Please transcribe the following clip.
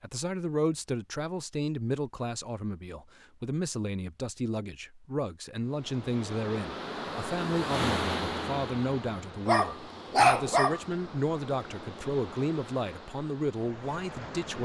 At the side of the road stood a travel-stained middle-class automobile with a miscellany of dusty luggage, rugs, and luncheon things therein. A family automobile with the father no doubt at the wheel. Neither Sir Richmond nor the doctor could throw a gleam of light upon the riddle why the ditch